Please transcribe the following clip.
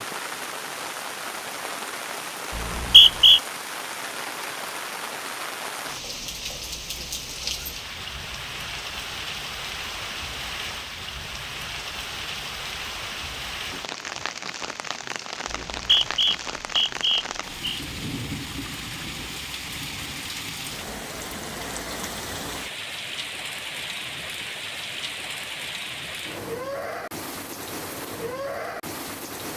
(no speech)